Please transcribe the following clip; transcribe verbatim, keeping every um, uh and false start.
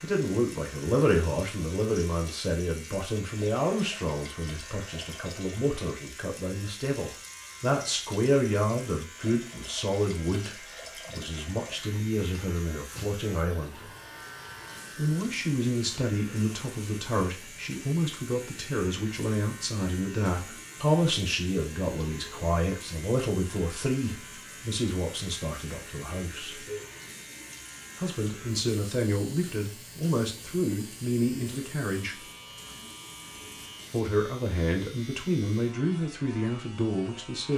It didn't look like a livery horse, and the liveryman said he had bought him from the Armstrongs when he purchased a couple of motors and cut down the stable. That square yard of good and solid wood was as much to me as if it had been a floating island. And while she was in the study in the top of the turret, she almost forgot the terrors which lay outside in the dark. Thomas and she had got Louise quiet, and a little before three, Missus Watson started up to the house. Husband and Sir Nathaniel lifted, almost threw, Mimi into the carriage, caught her other hand, and between them they drew her through the outer door which the servant